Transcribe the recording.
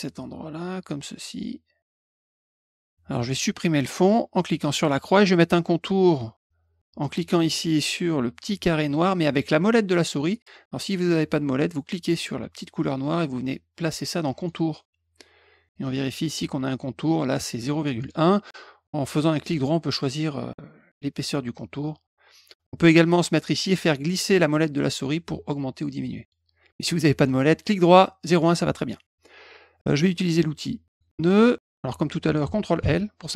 cet endroit-là, comme ceci. Alors je vais supprimer le fond en cliquant sur la croix et je vais mettre un contour en cliquant ici sur le petit carré noir, mais avec la molette de la souris. Alors si vous n'avez pas de molette, vous cliquez sur la petite couleur noire et vous venez placer ça dans contour. Et on vérifie ici qu'on a un contour, là c'est 0,1. En faisant un clic droit, on peut choisir l'épaisseur du contour. On peut également se mettre ici et faire glisser la molette de la souris pour augmenter ou diminuer. Et si vous n'avez pas de molette, clic droit, 0,1, ça va très bien. Je vais utiliser l'outil nœud. Alors comme tout à l'heure, CTRL L pour